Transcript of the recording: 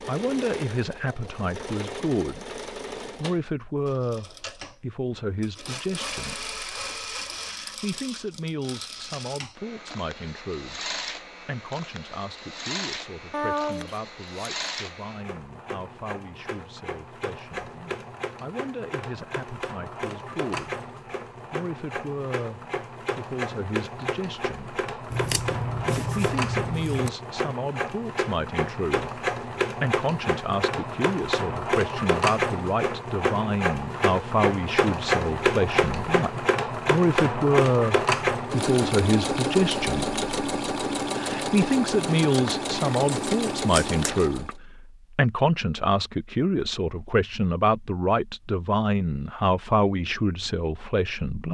I wonder if his appetite was good, or if also his digestion. He thinks at meals some odd thoughts might intrude, and conscience asks a curious sort of question about the rights divine, how far we should sell flesh and blood. I wonder if his appetite was good, or if also his digestion. He thinks at meals some odd thoughts might intrude, and conscience asks a curious sort of question about the right divine, how far we should sell flesh and blood, or if also his digestion. He thinks at meals some odd thoughts might intrude, and conscience asks a curious sort of question about the right divine, how far we should sell flesh and blood.